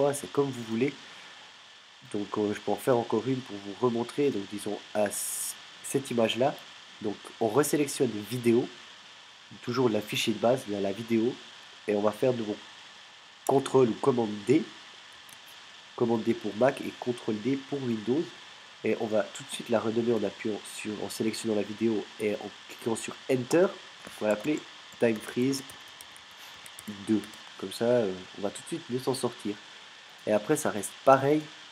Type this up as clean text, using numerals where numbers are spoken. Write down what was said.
C'est comme vous voulez. Donc je peux en faire encore une pour vous remontrer. Donc disons à cette image là. Donc on resélectionne vidéo, toujours la fichier de base, la vidéo, et on va faire de nouveau CTRL ou commande D pour Mac et CTRL D pour Windows, et on va tout de suite la redonner en appuyant en sélectionnant la vidéo et en cliquant sur Enter. On va l'appeler Time Freeze 2, comme ça on va tout de suite mieux s'en sortir. Et après ça reste pareil